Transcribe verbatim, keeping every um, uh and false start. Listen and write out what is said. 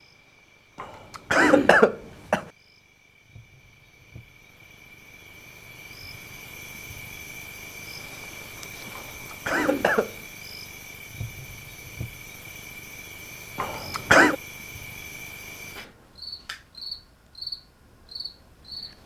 (no speech)